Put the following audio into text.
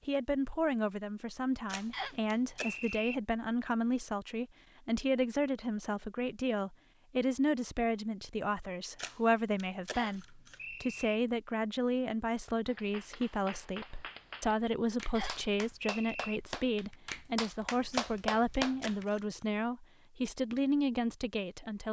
He had been poring over them for some time, and, as the day had been uncommonly sultry, and he had exerted himself a great deal, it is no disparagement to the authors, whoever they may have been, to say that gradually and by slow degrees he fell asleep, saw that it was a post-chaise driven at great speed, and as the horses were galloping and the road was narrow, he stood leaning against a gate until